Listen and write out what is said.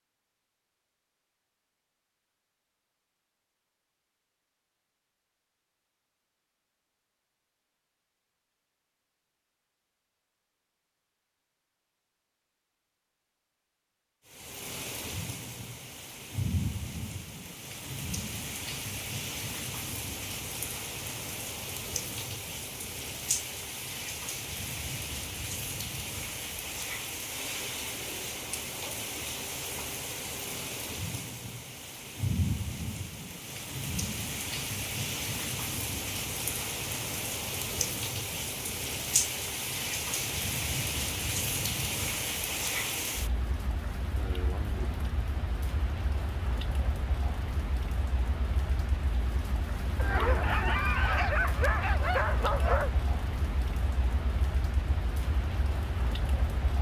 (no speech)